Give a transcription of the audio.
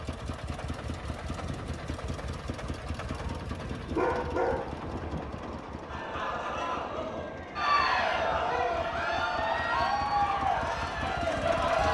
(no speech)